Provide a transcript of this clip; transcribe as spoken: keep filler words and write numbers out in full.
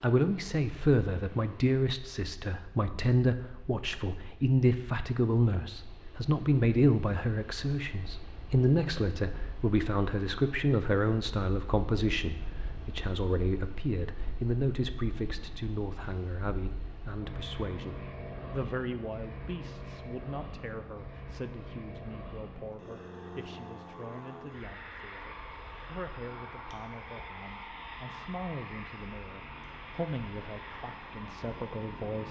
I will only say further that my dearest sister, my tender, watchful, indefatigable nurse, has not been made ill by her exertions. In the next letter will be found her description of her own style of composition, which has already appeared in the notice prefixed to Northanger Abbey and Persuasion. "The very wild beasts would not tear her," said the huge negro porter, "if she was thrown into the amphitheatre. Her hair with the palm of her hand, and smiled into the mirror, humming with her cracked and sepulchral voice